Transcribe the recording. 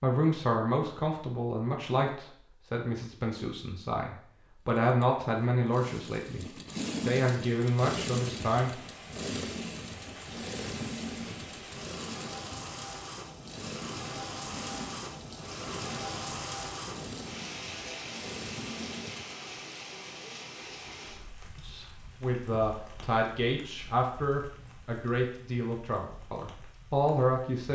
"My rooms are most comfortable and much liked," said Mrs. Bensusan, sighing, "but I have not had many lodgers lately. They have given much of his time." With the tide gauge after a great deal of trouble. All her accusations